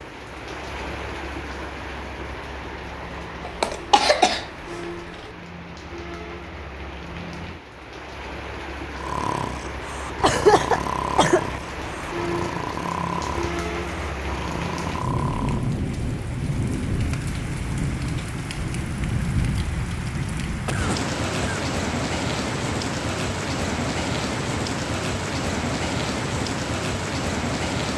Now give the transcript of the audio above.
(no speech)